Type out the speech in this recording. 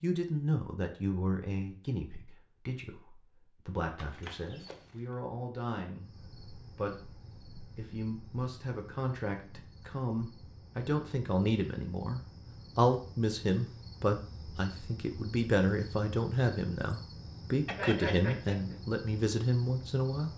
"You didn't know that you were a guinea pig, did you?" the Black Doctor said. "We are all dying, but if you must have a contract to come, I don't think I'll need him anymore. I'll miss him, but I think it would be better if I don't have him now. Be good to him and let me visit him once in a while."